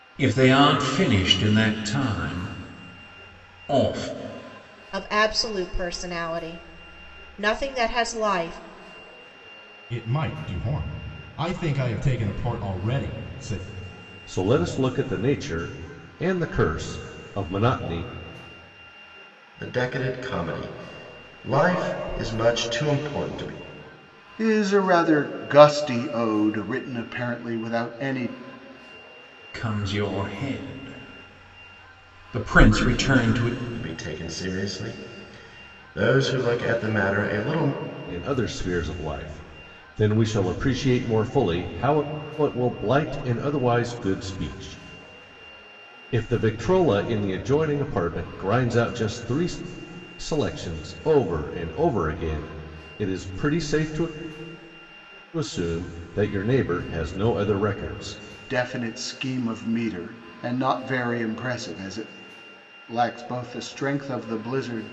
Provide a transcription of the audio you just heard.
if they aren't finished in that time, off. Of absolute personality. Nothing that has life. It might do harm. I think I have taken a part already, said. So let us look at the nature and the curse of monotony. The decadent comedy. Life is much too important to be. It is a rather gusty ode, written apparently without any. Comes your head. The prince returned to it. To be taken seriously. Those who look at the matter a little in other spheres of life, then we shall appreciate more fully how it will blight an otherwise good speech. If the Victrola in the adjoining apartment grinds out just 3 selections over and over again, it is pretty safe to assume that your neighbor has no other records. Definite scheme of meter, and not very impressive, as it lacks both the strength of the blizzard